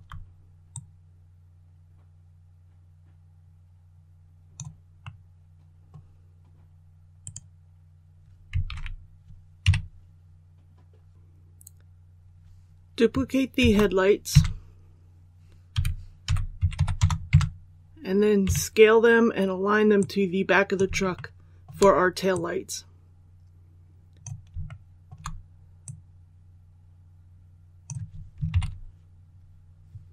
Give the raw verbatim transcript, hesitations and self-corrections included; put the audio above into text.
Duplicate the headlights and then scale them and align them to the back of the truck for our tail lights.